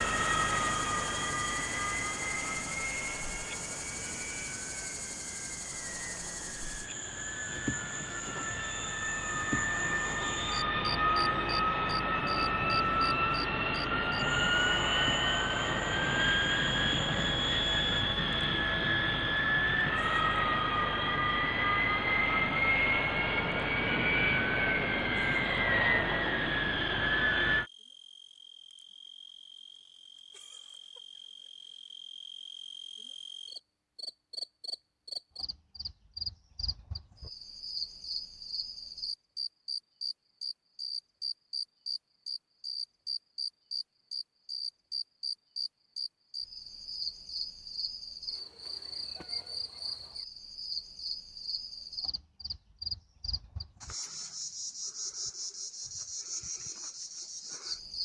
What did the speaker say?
(no speech)